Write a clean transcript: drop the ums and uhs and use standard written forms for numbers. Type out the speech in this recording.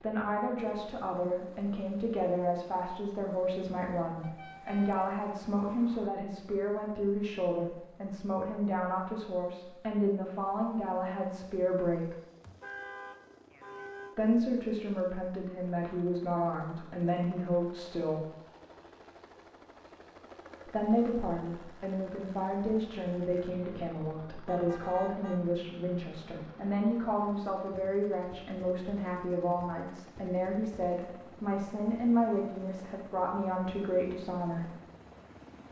Then either dressed to other, and came together as fast as their horses might run. And Galahad smote him so that his spear went through his shoulder, and smote him down off his horse, and in the falling Galahad's spear brake. Then Sir Tristram repented him that he was not armed, and then he hoved still. Then they departed, and within 5 days' journey they came to Camelot, that is called in English Winchester. And then he called himself a very wretch and most unhappy of all knights, and there he said, My sin and my wickedness hath brought me unto great dishonour.